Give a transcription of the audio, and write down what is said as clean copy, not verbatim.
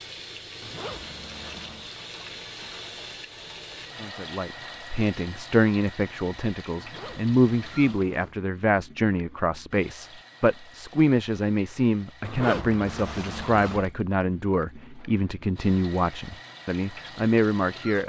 At light, panting, stirring ineffectual tentacles, and moving feebly after their vast journey across space. But, squeamish as I may seem, I cannot bring myself to describe what I could not endure, even to continue watching. I may remark here,